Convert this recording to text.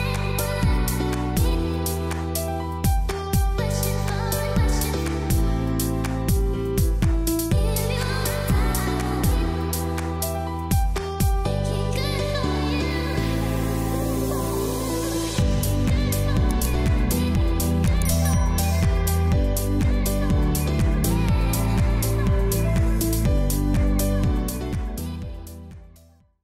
(no speech)